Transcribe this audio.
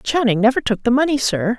Channing never took the money, sir.